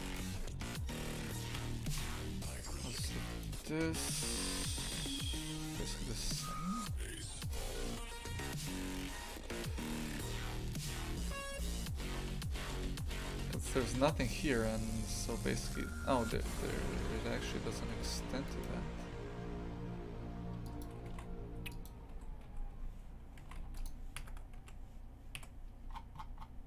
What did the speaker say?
This basically the same. There's nothing here, and so basically, oh, it actually doesn't extend to that.